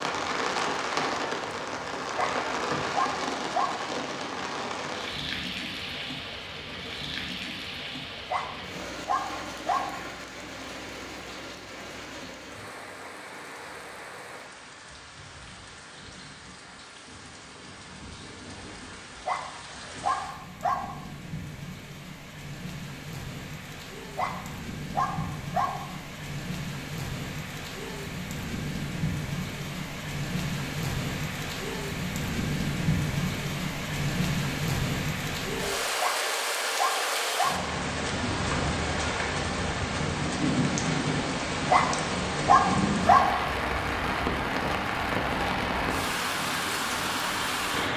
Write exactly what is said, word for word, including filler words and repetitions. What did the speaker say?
(no speech)